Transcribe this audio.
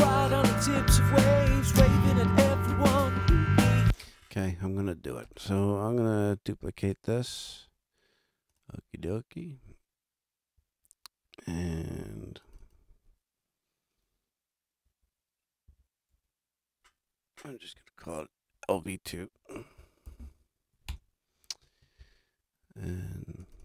ride on the tips of waves, waving at everyone. Okay, I'm gonna do it. So I'm gonna duplicate this. Okie dokie. And I'm just gonna call it LV2. And